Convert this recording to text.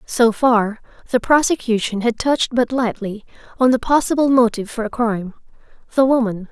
So far, the prosecution had touched but lightly on the possible motive for a crime: the woman.